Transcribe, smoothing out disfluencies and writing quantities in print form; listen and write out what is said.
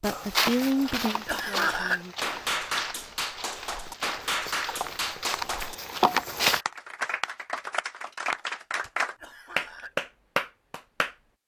but the feeling begins to return.